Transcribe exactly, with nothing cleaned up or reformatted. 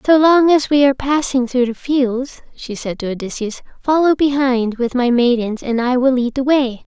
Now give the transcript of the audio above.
"So long as we are passing through the fields," she said to Odysseus, "follow behind with my maidens, and I will lead the way.